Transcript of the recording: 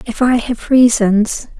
If I have reasons